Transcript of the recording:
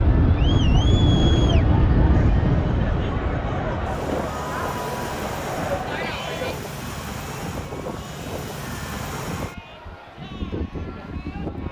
(no speech)